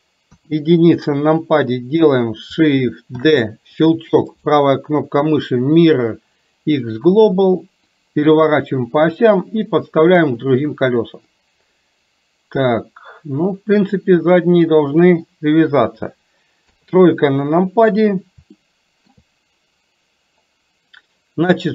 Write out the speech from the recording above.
единица на нампаде, делаем Shift-D, щелчок, правая кнопка мыши, Mirror X Global, переворачиваем по осям и подставляем к другим колесам. Так, ну, в принципе, задние должны привязаться. Тройка на нампаде. Значит,